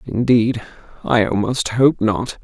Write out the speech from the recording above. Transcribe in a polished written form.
Indeed, I almost hope not.